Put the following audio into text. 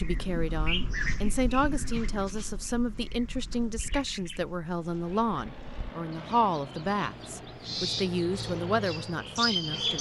to be carried on, and St. Augustine tells us of some of the interesting discussions that were held on the lawn or in the hall of the baths, which they used when the weather was not fine enough to